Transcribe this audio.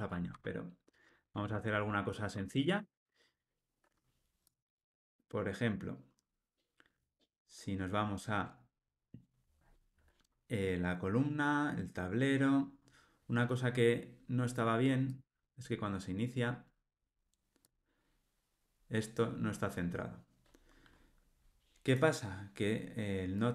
apañado, pero vamos a hacer alguna cosa sencilla. Por ejemplo, si nos vamos a la columna, el tablero, una cosa que no estaba bien es que cuando se inicia, esto no está centrado. ¿Qué pasa? Que el Node